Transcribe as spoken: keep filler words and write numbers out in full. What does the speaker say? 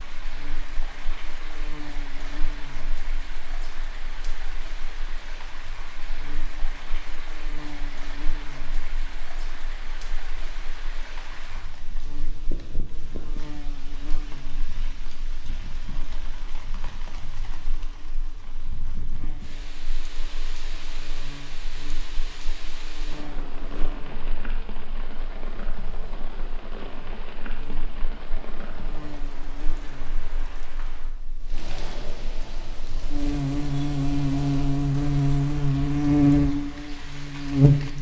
(no speech)